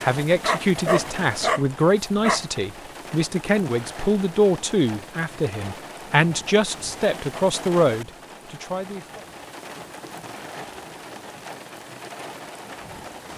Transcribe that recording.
Having executed this task with great nicety, Mr. Kenwigs pulled the door to after him and just stepped across the road to try the effect.